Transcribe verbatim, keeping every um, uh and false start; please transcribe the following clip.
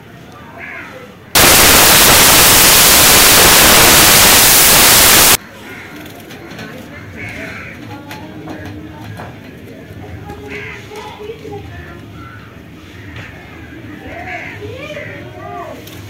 (no speech)